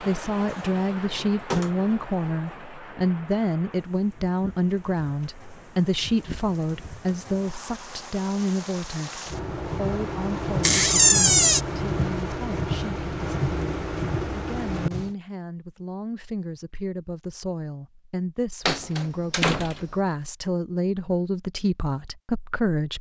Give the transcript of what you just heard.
They saw it drag the sheet by one corner, and then it went down underground, and the sheet followed as though sucked down in a vortex. Fold on fold it descended till the entire sheet had disappeared. Again a lean hand with long fingers appeared above the soil, and this was seen groping about the grass till it laid hold of the teapot. Up courage